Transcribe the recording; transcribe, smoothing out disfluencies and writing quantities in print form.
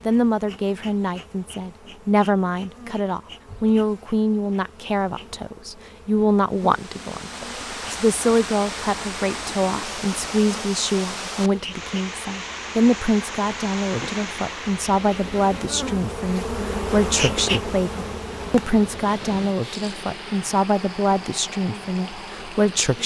Then the mother gave her a knife and said, "Never mind, cut it off. When you are queen, you will not care about toes. You will not want to go on foot." So the silly girl cut her great toe off and squeezed the shoe off and went to the king's side. Then the prince got down and looked at her foot and saw by the blood that streamed from it what a trick she had played him. The prince got down and looked at her foot and saw by the blood that streamed from it what a trick